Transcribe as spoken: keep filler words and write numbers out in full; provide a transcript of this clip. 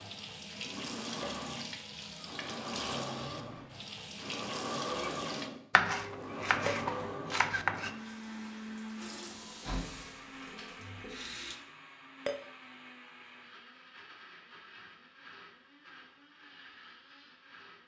(no speech)